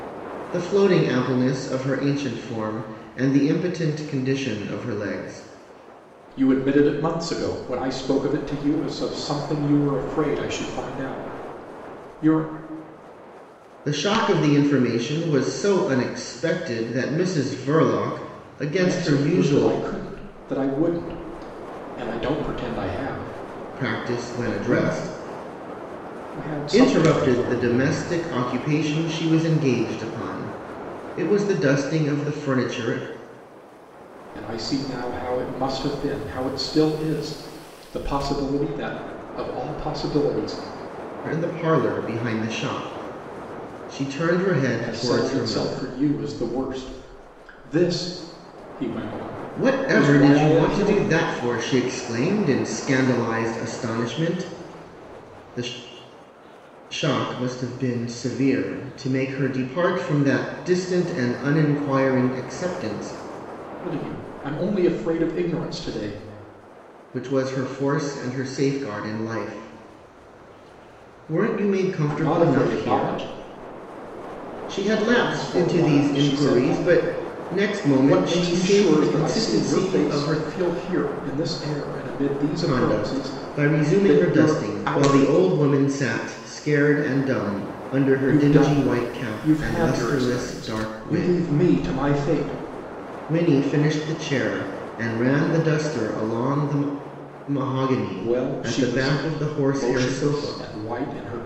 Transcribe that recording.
the floating ampleness of her ancient form, and the impotent condition of her legs. You admitted it months ago when I spoke of it to you as of something you were afraid I should find out. The shock of the information was so unexpected that Mrs. Verloc, against her usual that I wouldn't, and I don't pretend I have, practice when addressed, interrupted the domestic occupation she was engaged upon. It was the dusting of the furniture. And I see now how it must have been, how it still is, the possibility that, of all possibilities, in the parlor behind the shop. She turned her head towards her mother. For you was the worst. This, he went on. Whatever did you want to do that for? She exclaimed in scandalized astonishment. The shock must have been severe to make her depart from that distant and uninquiring acceptance. What are you? I'm only afraid of ignorance today. Which was her force and her safeguard in life. Weren't you made comfortable enough here? She had lapsed into these inquiries, but next moment she saved the consistency of her feel here in this air and amid these conduct by resuming her dusting, while the old woman sat, scared and dumb, under her dingy white cap and lustreless dark wig. Leave me to my fate. Winnie finished the chair and ran the duster along the mahogany at the back of the horsehair sofa. And white in her